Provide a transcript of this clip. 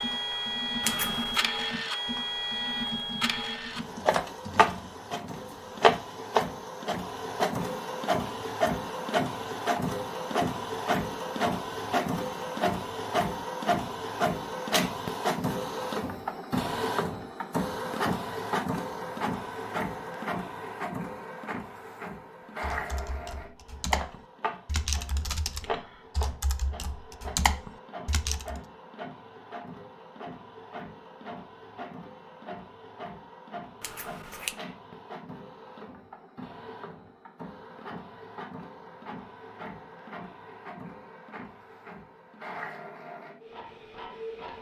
(no speech)